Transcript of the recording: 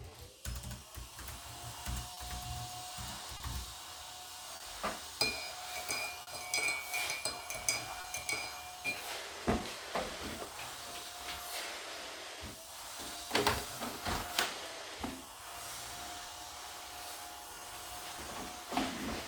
(no speech)